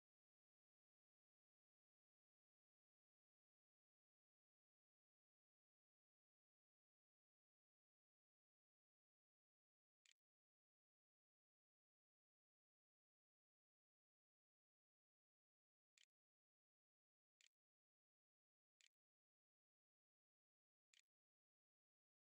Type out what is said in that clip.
(no speech)